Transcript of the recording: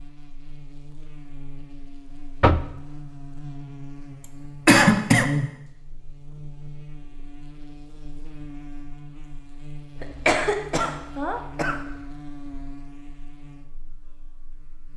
Huh?